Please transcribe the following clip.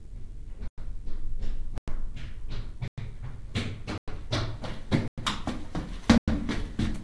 (no speech)